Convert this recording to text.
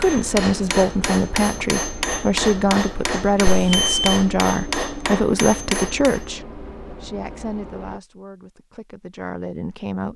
"Couldn't," said Mrs. Bolton from the pantry, where she had gone to put the bread away in its stone jar, "if it was left to the church." She accented the last word with the click of the jar lid and came out.